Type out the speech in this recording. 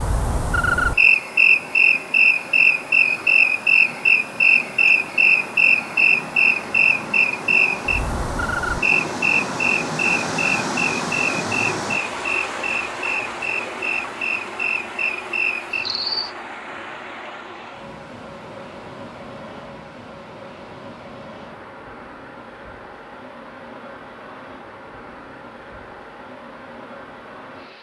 (no speech)